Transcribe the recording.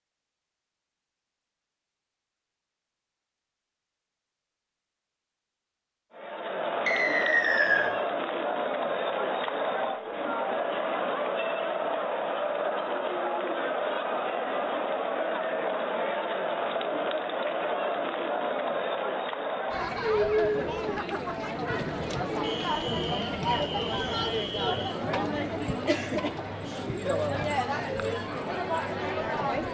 (no speech)